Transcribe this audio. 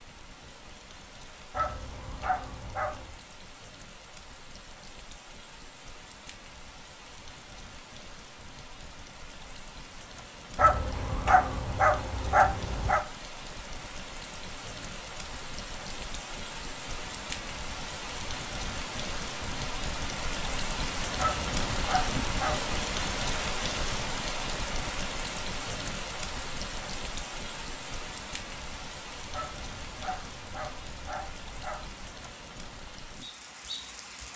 (no speech)